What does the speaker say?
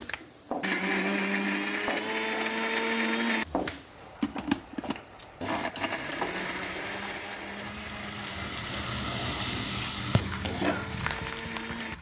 (no speech)